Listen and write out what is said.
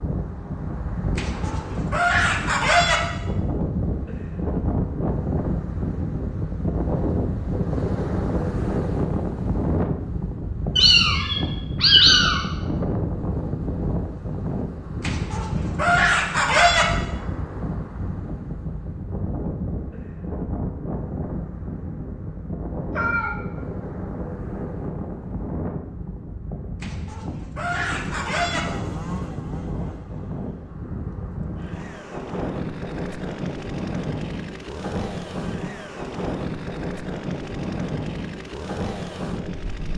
(no speech)